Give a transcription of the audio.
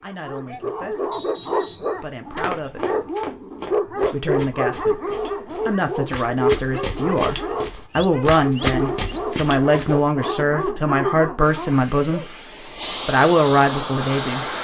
I not only confess it, but am proud of it," returned the Gascon. "I'm not such a rhinoceros as you are. I will run, then, till my legs no longer serve, till my heart bursts in my bosom. But I will arrive before they do.